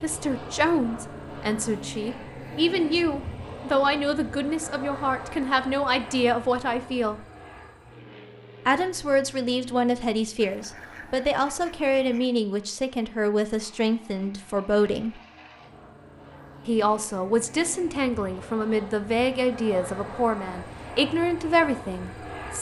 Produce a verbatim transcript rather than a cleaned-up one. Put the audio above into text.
Mister Jones, answered she, even you, though I know the goodness of your heart, can have no idea of what I feel. Adam's words relieved one of Hetty's fears, but they also carried a meaning which sickened her with a strengthened foreboding. He also was disentangling from amid the vague ideas of a poor man, ignorant of everything,